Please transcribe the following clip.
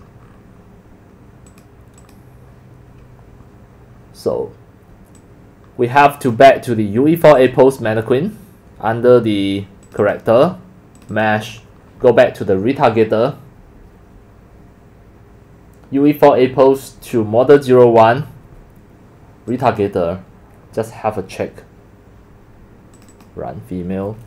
So we have to back to the UE4A post mannequin under the corrector, mesh, go back to the retargeter, UE4A post to model 01, retargeter, just have a check, run female.